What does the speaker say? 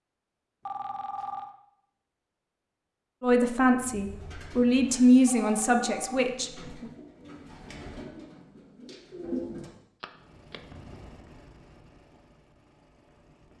employ the fancy, or lead to musing on subjects which,